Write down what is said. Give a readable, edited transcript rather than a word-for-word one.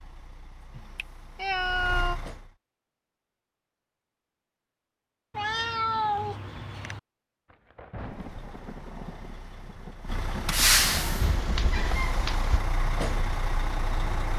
Meow. Meow.